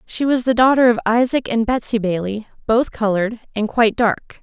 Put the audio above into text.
She was the daughter of Isaac and Betsy Bailey, both colored and quite dark.